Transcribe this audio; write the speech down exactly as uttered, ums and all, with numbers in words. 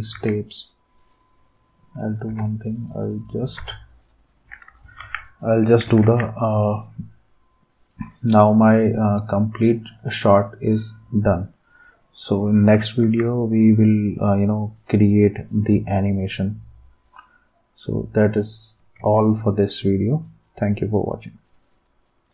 steps, I'll do one thing. I'll just I'll just do the uh, now my uh, complete shot is done. So in next video we will uh, you know create the animation. So that is all for this video. Thank you for watching.